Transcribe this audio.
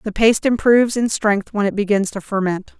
The paste improves in strength when it begins to ferment.